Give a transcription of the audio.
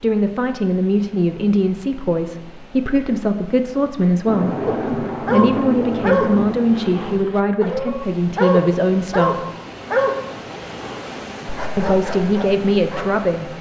During the fighting in the mutiny of Indian sepoys, he proved himself a good swordsman as well. And even when he became commander-in-chief, he would ride with a tent-pegging team of his own staff. For boasting, he gave me a drubbing.